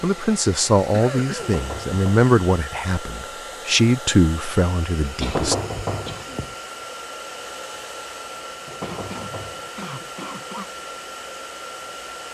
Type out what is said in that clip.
When the princess saw all these things and remembered what had happened, she too fell into the deepest thought.